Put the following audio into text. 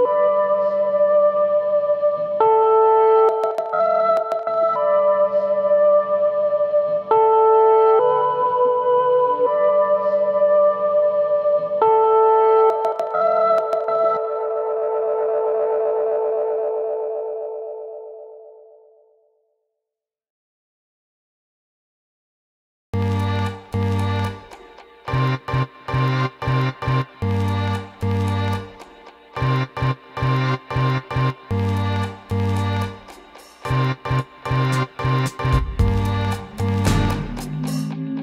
(no speech)